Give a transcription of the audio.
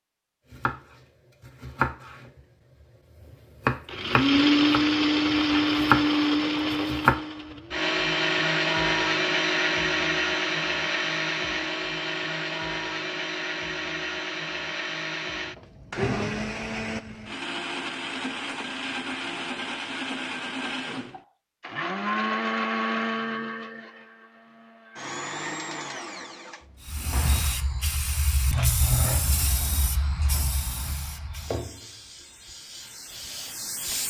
(no speech)